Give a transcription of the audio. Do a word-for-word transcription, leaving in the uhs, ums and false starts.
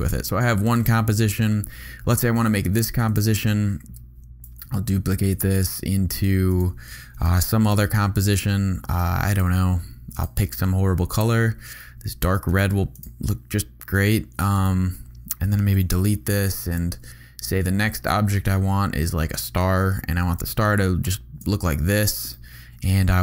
with it. So I have one composition. Let's say I want to make this composition. I'll duplicate this into uh, some other composition. Uh, I don't know. I'll pick some horrible color. This dark red will look just great. Um, and then maybe delete this and say the next object I want is like a star, and I want the star to just look like this. And I